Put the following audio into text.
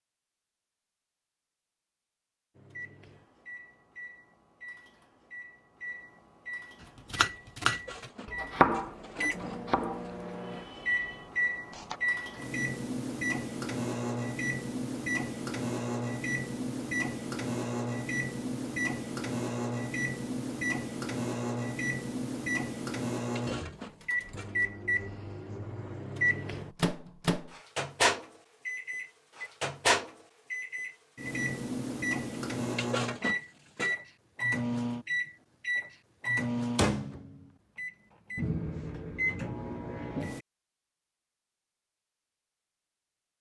(no speech)